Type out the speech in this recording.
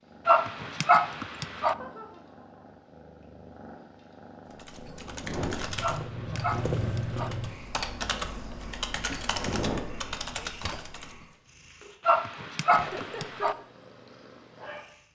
(no speech)